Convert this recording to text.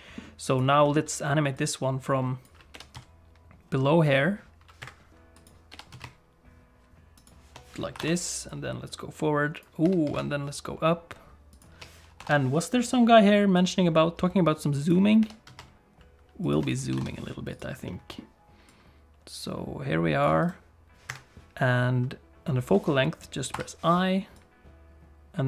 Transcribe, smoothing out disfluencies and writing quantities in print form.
So now let's animate this one from below here, like this, and then let's go forward. Ooh, and then let's go up. And was there some guy here talking about some zooming? We'll be zooming a little bit, I think. So here we are, and on the focal length, just press I, and